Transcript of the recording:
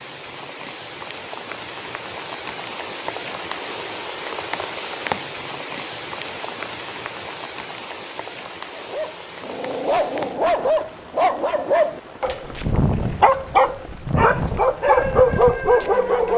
(no speech)